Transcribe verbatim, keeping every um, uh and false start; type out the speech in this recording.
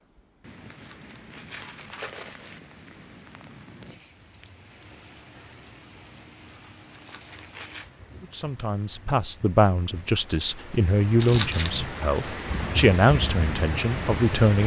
Sometimes passed the bounds of justice in her eulogiums. Health. She announced her intention of returning